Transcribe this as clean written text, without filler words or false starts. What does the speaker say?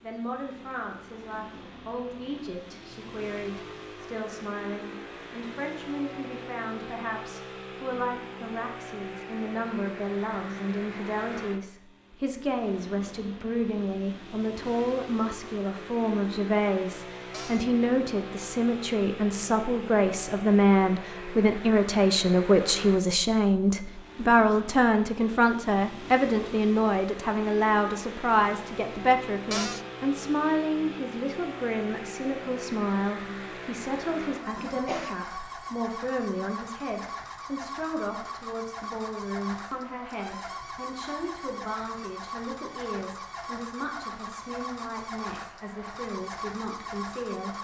Then modern France is like old Egypt?" she queried, still smiling. "And Frenchmen can be found, perhaps, who are like Araxes in the number of their loves and infidelities?" His gaze rested broodingly on the tall, muscular form of Gervase, and he noted the symmetry and supple grace of the man with an irritation of which he was ashamed. Barold turned to confront her, evidently annoyed at having allowed a surprise to get the better of him, and smiling his little grim, cynical smile, he settled his academic cap more firmly on his head and strode off towards the ballroom. On her head, and showing to advantage her little ears and as much of her slim white neck as the frills did not conceal.